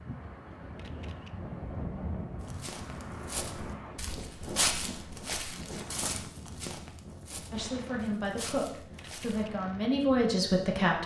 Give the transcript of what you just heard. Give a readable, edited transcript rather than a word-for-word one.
Especially for him by the cook, who had gone many voyages with the captain.